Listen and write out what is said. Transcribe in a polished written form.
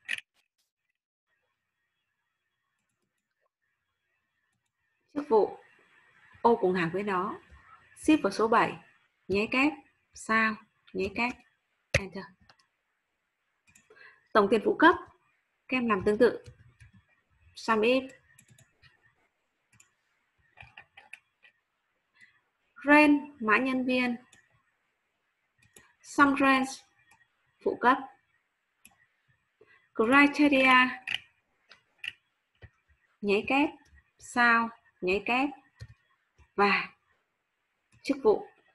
Chức vụ ô cùng hàm với đó. Shift vào số 7, nháy kép, sao, nháy kép, enter. Tổng tiền phụ cấp, các em làm tương tự. Sum if. Range, mã nhân viên. Sum range, phụ cấp. Criteria, nháy kép, sao, nháy kép, và chức vụ